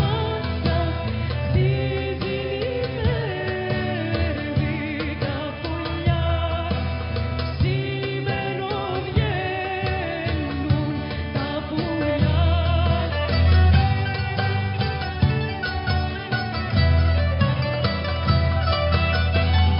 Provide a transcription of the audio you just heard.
(no speech)